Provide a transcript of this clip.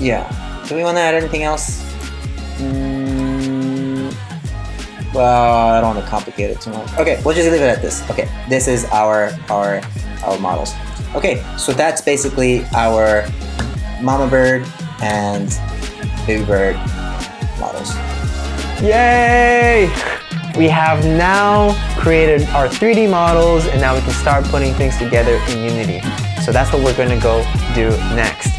Yeah. Do we want to add anything else? Well, I don't want to complicate it too much. Okay, we'll just leave it at this. Okay, this is our models. Okay, so that's basically our mama bird and baby bird models. Yay! We have now created our 3D models, and now we can start putting things together in Unity. So that's what we're going to go do next.